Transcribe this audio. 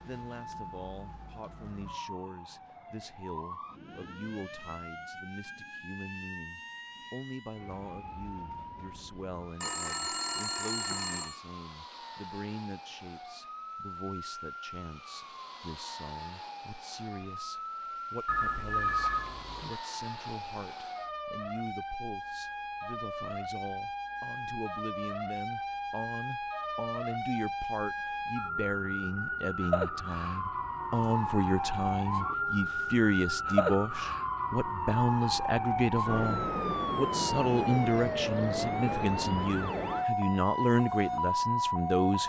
Then last of all, caught from these shores, this hill, of Yule tides, the mystic human meaning, only by law of you, your swell and ebb, enclosing me the same, the brain that shapes, the voice that chants, this song, what Sirius, what Capella's, what central heart, and you the pulse, vivifies all, on to oblivion then, on, and do your part, ye burying, ebbing tide, on for your time, ye furious debauch, what boundless aggregate of all, what subtle indirection and significance in you, have you not learned great lessons from those